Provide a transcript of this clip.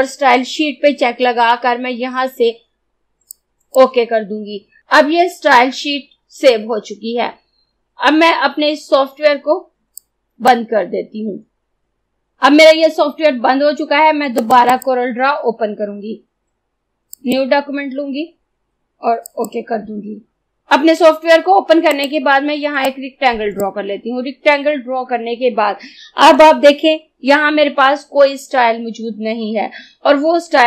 Style sheet पे check लगाकर मैं यहाँ से ओके कर दूंगी। अब ये स्टाइल शीट सेव हो चुकी है। अब मैं अपने सॉफ्टवेयर को बंद कर देती हूँ। अब मेरा ये सॉफ्टवेयर बंद हो चुका है। मैं दोबारा कोरल ड्रॉ ओपन करूंगी, न्यू डॉक्यूमेंट लूंगी और ओके कर दूंगी। अपने सॉफ्टवेयर को ओपन करने के बाद मैं यहाँ एक रेक्टेंगल ड्रॉ कर लेती हूँ। रेक्टेंगल ड्रॉ करने के बाद अब आप देखें यहाँ मेरे पास कोई स्टाइल मौजूद नहीं है और वो स्टाइल